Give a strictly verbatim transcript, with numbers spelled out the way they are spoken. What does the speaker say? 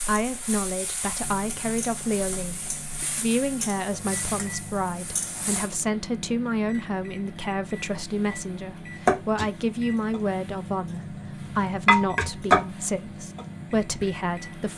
I acknowledge that I carried off Leoline, viewing her as my promised bride, and have sent her to my own home in the care of a trusty messenger, where I give you my word of honour I have not been since. Where to be had, the